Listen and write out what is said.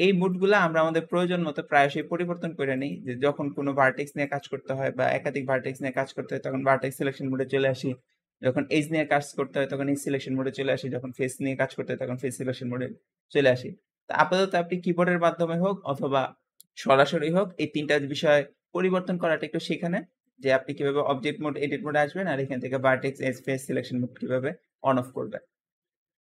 এই মুডগুলা আমরা আমাদের প্রয়োজন মতো প্রায়শই পরিবর্তন করে নিই। যে যখন কোনো ভার্টেক্স নিয়ে কাজ করতে হয় বা একাধিক ভার্টেক্স নিয়ে কাজ করতে হয় তখন ভার্টেক্স সিলেকশন মোডে চলে আসি, যখন এজ নিয়ে কাজ করতে হয় তখন এজ সিলেকশন মোডে চলে আসি, যখন ফেস নিয়ে কাজ করতে হয় তখন ফেস সিলেকশন মোডে চলে আসি। তো আপাতত আপনি কিবোর্ডের মাধ্যমে হোক অথবা সরাসরি হোক এই তিনটা বিষয় পরিবর্তন করাটা একটু সেখানে, যে আপনি কিভাবে অবজেক্ট মোড এডিট মোডে আসবেন আর এখান থেকে vertex age face selection mode কিভাবে অন অফ করবেন।